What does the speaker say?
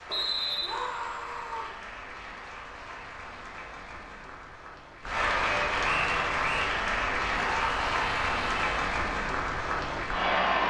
(no speech)